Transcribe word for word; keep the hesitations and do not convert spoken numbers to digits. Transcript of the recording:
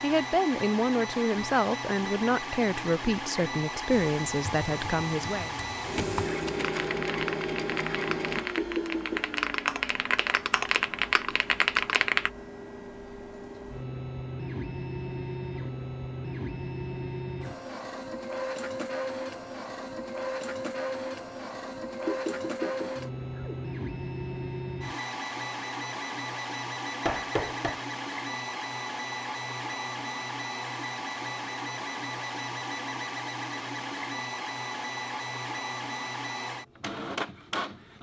He had been in one or two himself, and would not care to repeat certain experiences that had come his way.